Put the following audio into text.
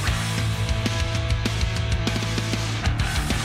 (no speech)